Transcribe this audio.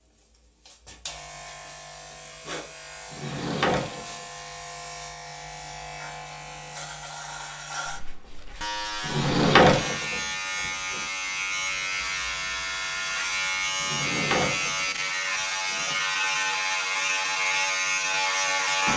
(no speech)